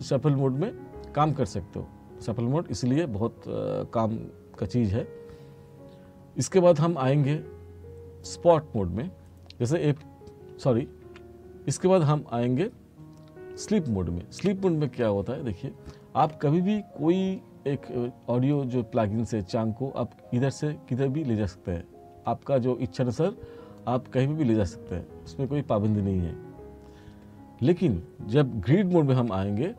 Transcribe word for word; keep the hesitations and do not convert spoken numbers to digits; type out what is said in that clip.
सफल मोड में काम कर सकते हो। सफल मोड इसलिए बहुत आ, काम का चीज़ है। इसके बाद हम आएंगे स्पॉट मोड में, जैसे एक सॉरी इसके बाद हम आएंगे स्लीप मोड में। स्लीप मोड में क्या होता है, देखिए आप कभी भी कोई एक ऑडियो जो प्लगइन से चांग को आप इधर से किधर भी ले जा सकते हैं। आपका जो इच्छा अनुसार आप कहीं भी ले जा सकते हैं, उसमें कोई पाबंदी नहीं है। लेकिन जब ग्रिड मोड में हम आएंगे